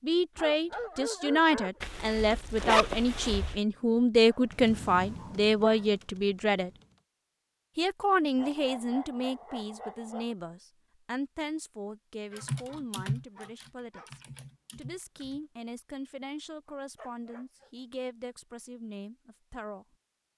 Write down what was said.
Betrayed, disunited, and left without any chief in whom they could confide, they were yet to be dreaded. He accordingly hastened to make peace with his neighbours, and thenceforth gave his whole mind to British politics. To this scheme, in his confidential correspondence, he gave the expressive name of Thoreau.